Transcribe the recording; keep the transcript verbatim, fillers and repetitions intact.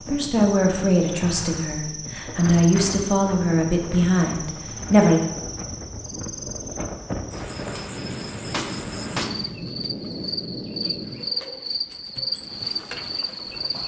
First I were afraid of trusting her, and I used to follow her a bit behind. Never...